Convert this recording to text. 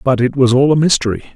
But it was all a mystery.